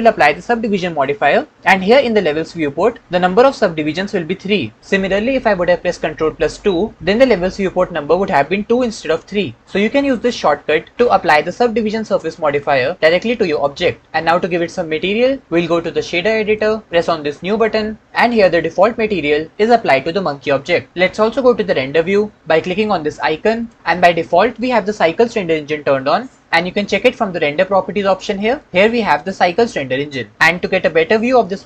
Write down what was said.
apply the subdivision modifier, and here in the levels viewport, the number of subdivisions will be 3. Similarly, if I would have pressed Ctrl plus 2, then the levels viewport number would have been 2 instead of 3. So you can use this shortcut to apply the subdivision surface modifier directly to your object. And now to give it some material, we'll go to the shader editor, press on this new button, and here the default material is applied to the monkey object. Let's also go to the render view by clicking on this icon, and by default we have the Cycles render engine turned on. And you can check it from the render properties option here. Here we have the Cycles render engine. And to get a better view of this